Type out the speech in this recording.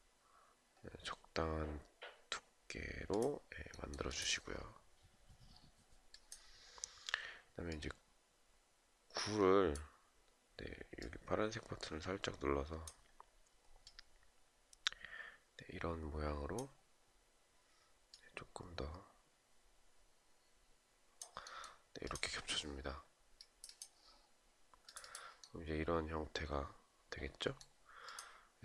적당한 두께로 만들어 주시고요. 그 다음에 이제 굴을 여기 파란색 버튼을 살짝 눌러서 이런 모양으로 조금 더 이렇게 겹쳐줍니다. 이제 이런 형태가 되겠죠?